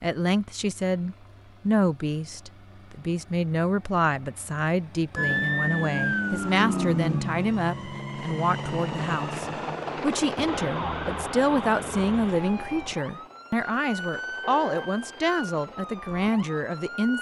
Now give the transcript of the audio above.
At length she said, "No, beast." The beast made no reply, but sighed deeply and went away. His master then tied him up and walked toward the house, which he entered, but still without seeing a living creature. Her eyes were all at once dazzled at the grandeur of the